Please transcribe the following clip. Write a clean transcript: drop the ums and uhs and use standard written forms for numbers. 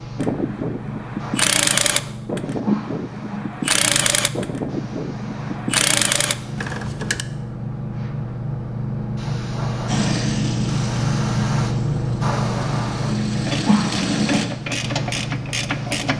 (no speech)